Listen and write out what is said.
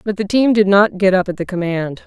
But the team did not get up at the command.